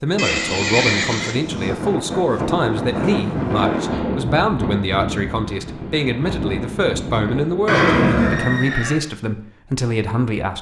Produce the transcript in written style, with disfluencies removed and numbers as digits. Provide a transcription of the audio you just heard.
The memo told Robin confidentially a full score of times that he, Marcus, was bound to win the archery contest, being admittedly the first bowman in the world, and become repossessed of them, until he had humbly asked